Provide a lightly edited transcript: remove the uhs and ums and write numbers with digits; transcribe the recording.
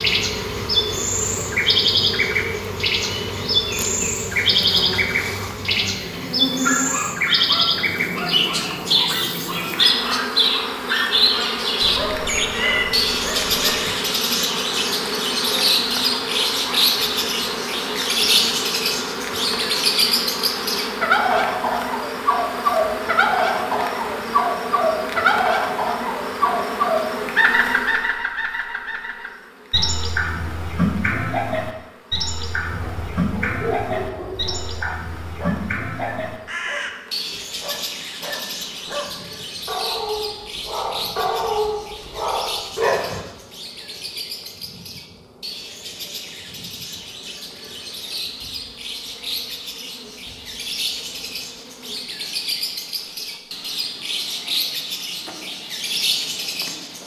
(no speech)